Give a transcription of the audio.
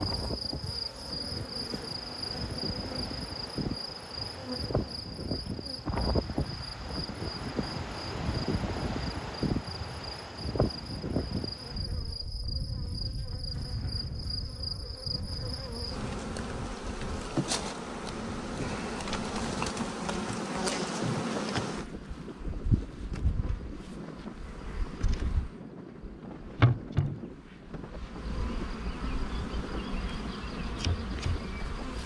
(no speech)